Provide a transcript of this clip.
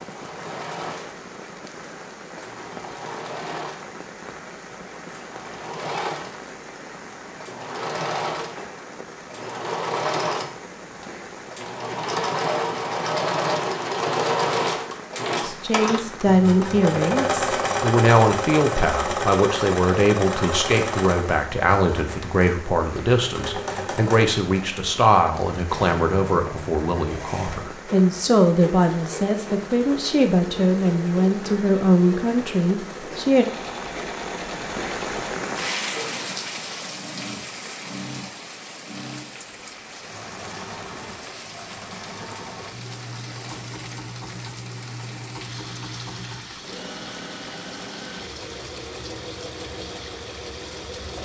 Exchanged diamond earrings. They were now on a field path by which they were able to escape the road back to Allington for the greater part of the distance, and Grace had reached a stile and had clambered over it before Lily had caught her. And so the Bible says the Queen of Sheba turned and went to her own country. She had